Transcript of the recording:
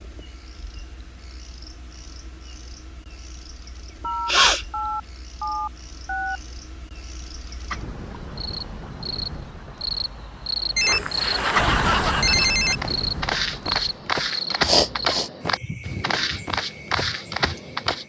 (no speech)